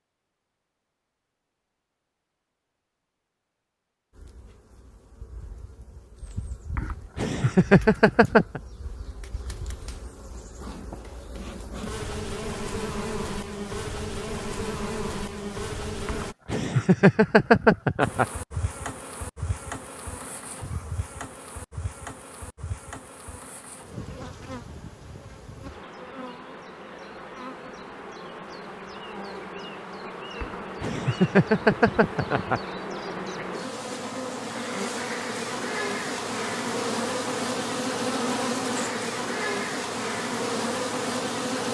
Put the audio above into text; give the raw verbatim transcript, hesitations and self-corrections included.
(no speech)